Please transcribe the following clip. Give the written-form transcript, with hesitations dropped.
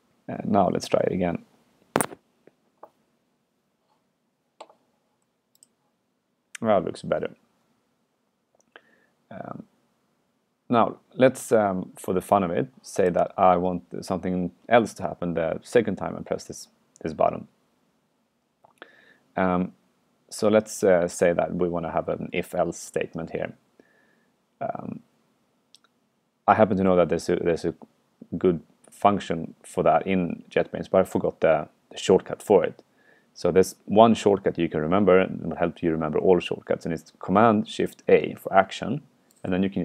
And now let's try it again. That looks better. Now let's, for the fun of it, say that I want something else to happen the second time I press this button. So let's say that we want to have an if-else statement here. I happen to know that there's a good function for that in JetBrains, but I forgot the shortcut for it. So there's one shortcut you can remember, and it will help you remember all shortcuts, and it's Command-Shift-A for action, and then you can